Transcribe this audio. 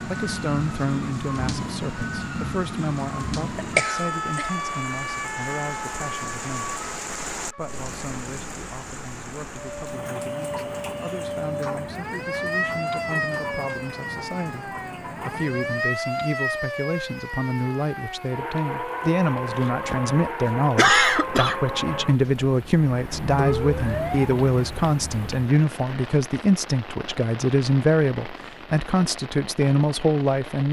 Like a stone thrown into a mass of serpents, the first memoir on Prout excited intense animosity and aroused the passions of many. But while some wished the author and his work to be publicly denounced, others found in them simply the solution to fundamental problems of society. A few even basing evil speculations upon the new light which they had obtained. The animals do not transmit their knowledge. That which each individual accumulates dies with him. The will is constant and uniform because the instinct which guides it is invariable, and constitutes the animal's whole life and